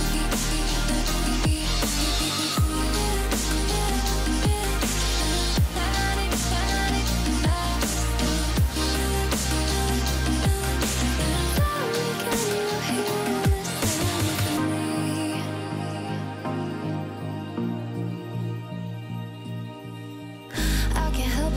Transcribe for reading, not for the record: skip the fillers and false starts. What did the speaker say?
I can't help